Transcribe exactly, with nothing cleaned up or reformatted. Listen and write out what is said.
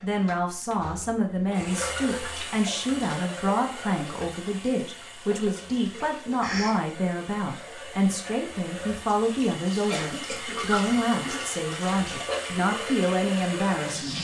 Then Ralph saw some of the men stoop and shoot out a broad plank over the ditch, which was deep but not wide thereabout, and straightway he followed the others over it, going last save Roger, did not feel any embarrassment.